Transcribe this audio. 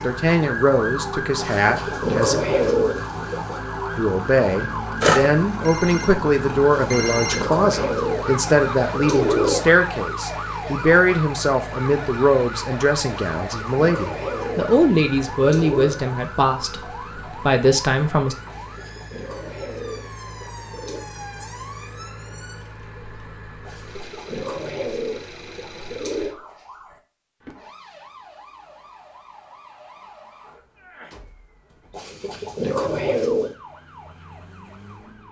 D'Artagnan rose, took his hat, hesitated to obey. Then, opening quickly the door of a large closet, instead of that leading to the staircase, he buried himself amid the robes and dressing gowns of Milady. The old lady's worldly wisdom had passed by this time from a